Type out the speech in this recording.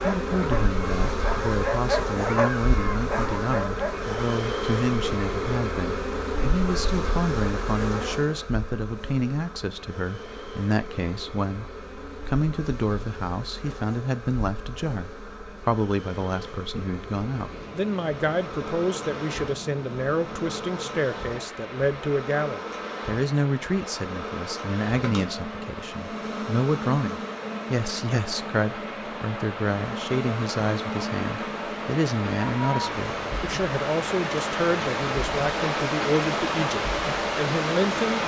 It occurred to him that, very possibly, the young lady might be denied, although to him she never had been, and he was still pondering upon the surest method of obtaining access to her, in that case, when, coming to the door of the house, he found it had been left ajar, probably by the last person who had gone out. Then my guide proposed that we should ascend a narrow, twisting staircase that led to a gallery. There is no retreat, said Nicholas, in an agony of supplication. No withdrawing. Yes, yes, cried Arthur Gragg, shading his eyes with his hand. It is a man and not a spirit. Butcher had also just heard that he was likely to be ordered to Egypt, and had lent him